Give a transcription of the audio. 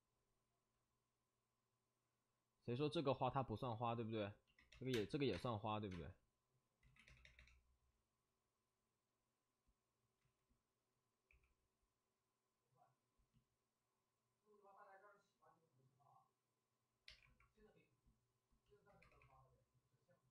谁说这个花它不算花，对不对？这个也算花，对不对？